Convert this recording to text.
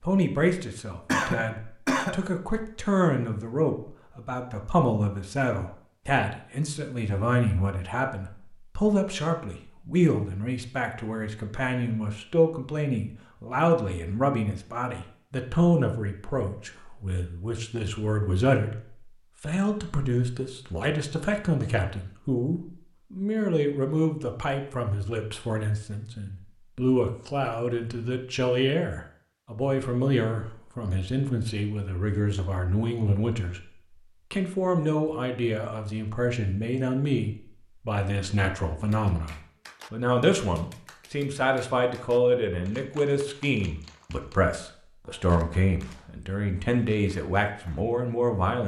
Pony braced herself, and Tad took a quick turn of the rope about the pommel of his saddle. Tad, instantly divining what had happened, pulled up sharply, wheeled, and raced back to where his companion was still complaining loudly and rubbing his body. The tone of reproach with which this word was uttered failed to produce the slightest effect on the captain, who merely removed the pipe from his lips for an instant and blew a cloud into the chilly air. A boy familiar from his infancy with the rigors of our New England winters can form no idea of the impression made on me by this natural phenomenon. But now this one seemed satisfied to call it an iniquitous scheme. But press. The storm came, and during 10 days it waxed more and more violent.